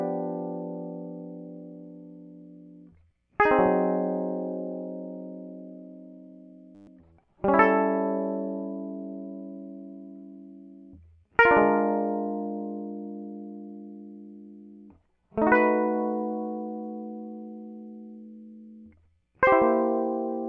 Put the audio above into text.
(no speech)